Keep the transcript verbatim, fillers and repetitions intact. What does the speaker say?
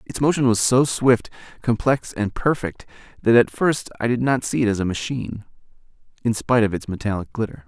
Its motion was so swift, complex, and perfect that at first I did not see it as a machine, in spite of its metallic glitter.